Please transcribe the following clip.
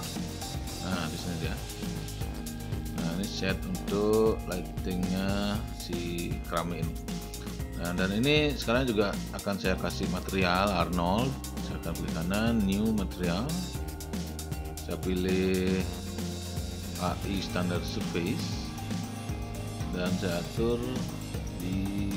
Nah di sini dia. Nah ini set untuk lightingnya si keramik ini. Nah dan ini sekarang juga akan saya kasih material Arnold. Saya akan pilih kanan, new material. Saya pilih AI standard surface dan saya atur di